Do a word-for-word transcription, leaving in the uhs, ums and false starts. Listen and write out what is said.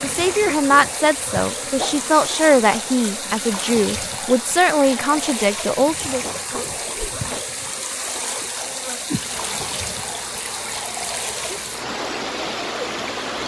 The Savior had not said so, but she felt sure that he, as a Jew, would certainly contradict the old tradition.